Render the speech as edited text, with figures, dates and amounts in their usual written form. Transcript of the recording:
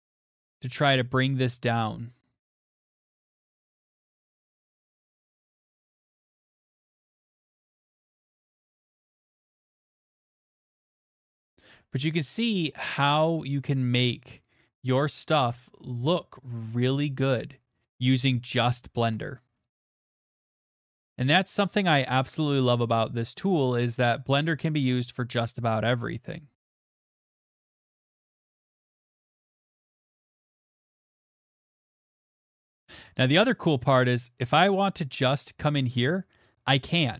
to try to bring this down. But you can see how you can make your stuff look really good using just Blender. And that's something I absolutely love about this tool, is that Blender can be used for just about everything. Now, the other cool part is if I want to just come in here, I can.